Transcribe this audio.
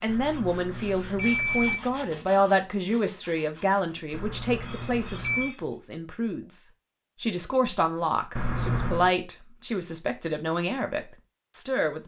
And then woman feels her weak point guarded by all that casuistry of gallantry which takes the place of scruples in prudes. She discoursed on Locke. She was polite. She was suspected of knowing Arabic. Stir with